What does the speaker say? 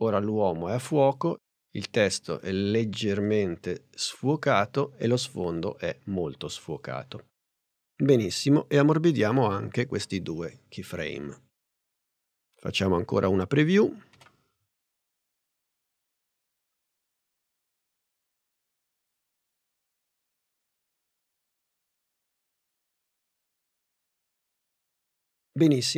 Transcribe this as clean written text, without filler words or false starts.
Ora l'uomo è a fuoco, il testo è leggermente sfuocato e lo sfondo è molto sfuocato. Benissimo, e ammorbidiamo anche questi due keyframe. Facciamo ancora una preview. Benissimo.